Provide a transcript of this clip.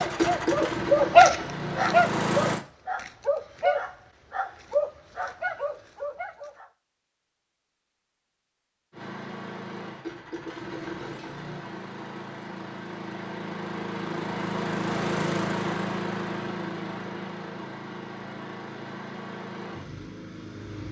(no speech)